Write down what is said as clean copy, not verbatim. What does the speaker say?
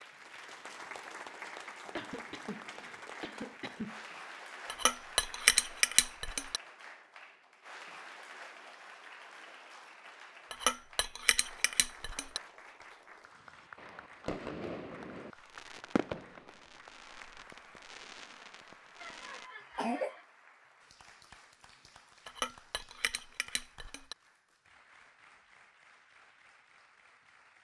(no speech)